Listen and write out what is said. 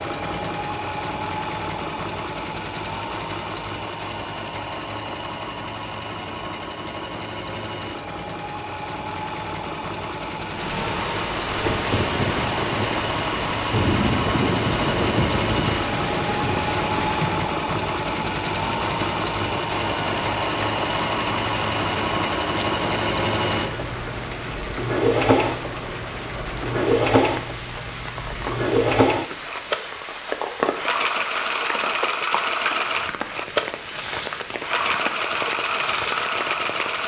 (no speech)